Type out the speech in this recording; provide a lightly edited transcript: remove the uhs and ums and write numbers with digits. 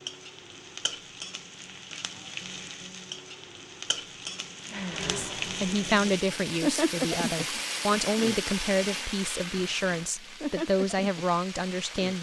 And he found a different use for the other. Want only the comparative peace of the assurance that those I have wronged understand